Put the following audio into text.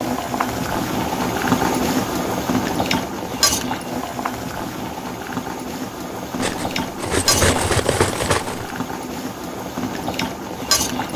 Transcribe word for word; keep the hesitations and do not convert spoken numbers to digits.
(no speech)